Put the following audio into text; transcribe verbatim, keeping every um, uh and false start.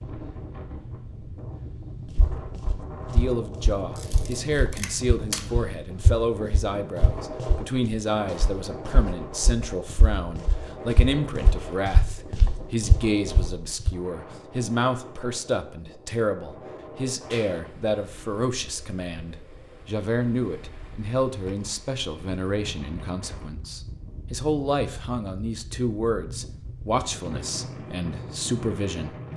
Deal of jaw. His hair concealed his forehead and fell over his eyebrows. Between his eyes there was a permanent central frown, like an imprint of wrath. His gaze was obscure, his mouth pursed up and terrible, his air that of ferocious command. Javert knew it, and held her in special veneration in consequence. His whole life hung on these two words, watchfulness and supervision.